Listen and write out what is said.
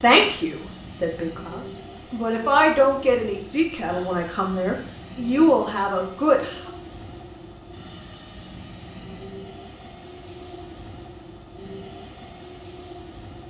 "Thank you," said Big Klaus, "but if I don't get any sea cattle when I come there, you will have a good